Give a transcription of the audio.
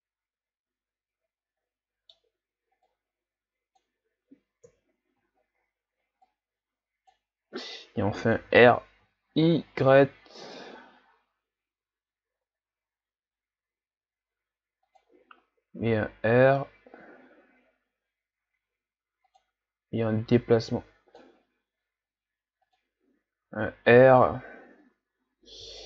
Et enfin R, Y. Et un R. Et un déplacement. Un R.